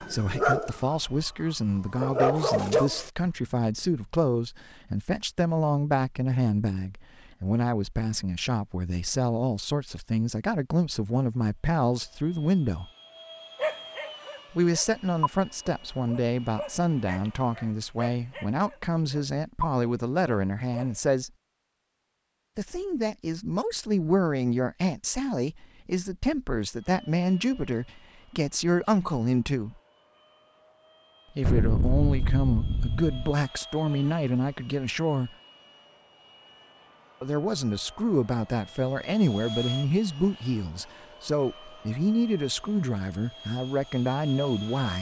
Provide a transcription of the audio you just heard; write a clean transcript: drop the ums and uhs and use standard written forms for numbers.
So I cut the false whiskers and the goggles and this countrified suit of clothes, and fetched them along back in a hand-bag. And when I was passing a shop where they sell all sorts of things, I got a glimpse of one of my pals through the window. We was setting on the front steps one day about sundown talking this way, when out comes his Aunt Polly with a letter in her hand and says, "The thing that is mostly worrying your Aunt Sally is the tempers that man Jupiter gets your uncle into. If it'd only come a good black stormy night and I could get ashore. There wasn't a screw about that feller anywhere but in his boot heels, so if he needed a screwdriver, I reckoned I knowed why.